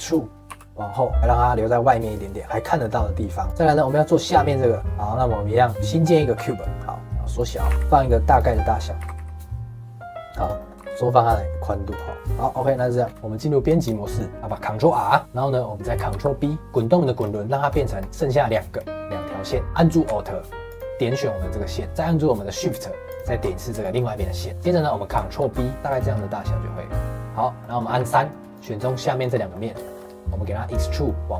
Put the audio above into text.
处往后，让它留在外面一点点，还看得到的地方。再来呢，我们要做下面这个。好，那么我们一样新建一个 cube， 好，缩小，放一个大概的大小。好，缩放它的宽度。好 ，OK， 那是这样。我们进入编辑模式，把 Ctrl R， 然后呢，我们再 Ctrl B， 滚动的滚轮让它变成剩下两条线，按住 Alt， 点选我们的这个线，再按住我们的 Shift， 再点是这个另外一边的线。接着呢，我们 Ctrl B， 大概这样的大小就会。好，然后我们按3，选中下面这2个面，我们给它 Extrude 往